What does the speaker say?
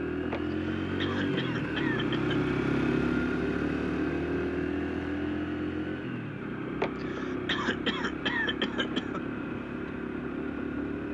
(no speech)